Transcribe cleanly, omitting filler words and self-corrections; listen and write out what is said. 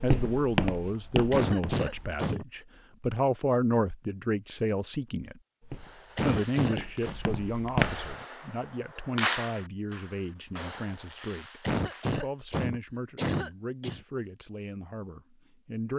As the world knows, there was no such passage, but how far north did Drake sail seeking it? One of the English ships was a young officer, not yet 25 years of age, named Francis Drake. 12 Spanish merchantmen rigged as frigates lay in the harbor, and Drake